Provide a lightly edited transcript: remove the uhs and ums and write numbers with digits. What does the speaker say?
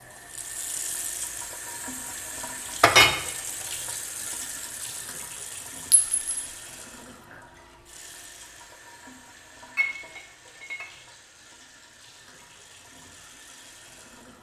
(no speech)